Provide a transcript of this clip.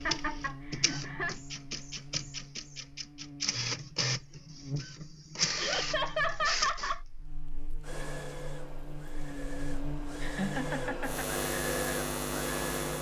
(no speech)